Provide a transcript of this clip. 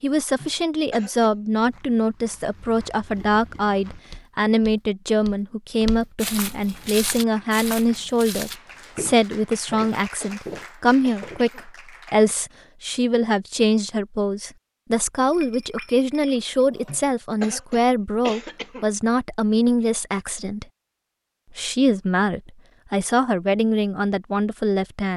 He was sufficiently absorbed not to notice the approach of a dark-eyed, animated German who came up to him and, placing a hand on his shoulder, said with a strong accent, "Come here, quick, else she will have changed her pose." The scowl which occasionally showed itself on his square brow was not a meaningless accident. "She is married. I saw her wedding ring on that wonderful left hand.